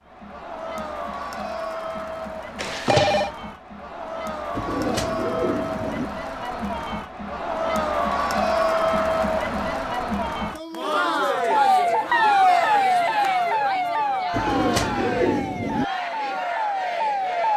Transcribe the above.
(no speech)